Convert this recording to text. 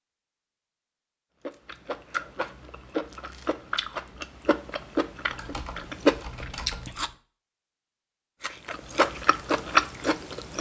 (no speech)